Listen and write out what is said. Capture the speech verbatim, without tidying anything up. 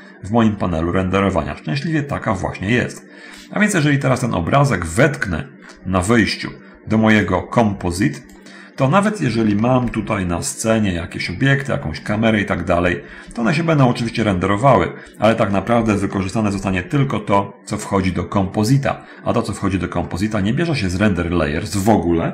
w moim panelu renderowania. Szczęśliwie taka właśnie jest. A więc jeżeli teraz ten obrazek wetknę na wejściu do mojego Composite, to nawet jeżeli mam tutaj na scenie jakieś obiekty, jakąś kamerę i tak dalej, to one się będą oczywiście renderowały, ale tak naprawdę wykorzystane zostanie tylko to, co wchodzi do Composite'a. A to, co wchodzi do Composite'a, nie bierze się z Render Layers w ogóle,